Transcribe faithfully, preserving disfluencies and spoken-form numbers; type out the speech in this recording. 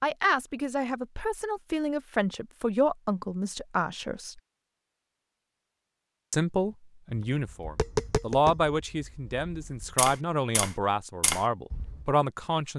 I ask because I have a personal feeling of friendship for your uncle, Mister Ashurst. Simple and uniform. The law by which he is condemned is inscribed not only on brass or marble, but on the conscience